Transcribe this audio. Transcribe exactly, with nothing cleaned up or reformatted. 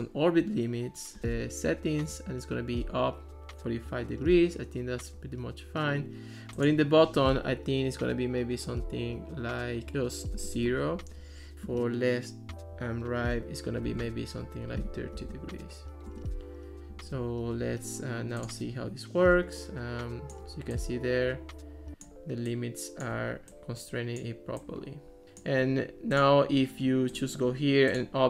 orbit limits, the settings, and it's going to be up forty-five degrees. I think that's pretty much fine. But in the button, I think it's going to be maybe something like just zero. For left and right, it's going to be maybe something like thirty degrees. So let's uh, now see how this works. Um, so you can see there, the limits are constraining it properly. And now if you just go here and up